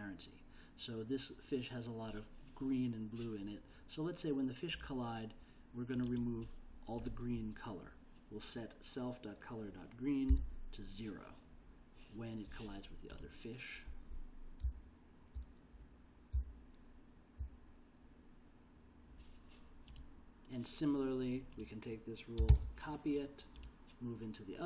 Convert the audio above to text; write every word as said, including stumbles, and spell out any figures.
transparency. So this fish has a lot of green and blue in it. So let's say when the fish collide, we're going to remove all the green color. We'll set self.color.green to zero when it collides with the other fish. And similarly, we can take this rule, copy it, move into the other